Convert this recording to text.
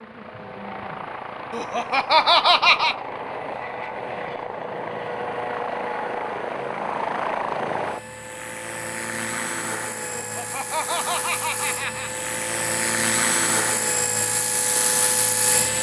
(no speech)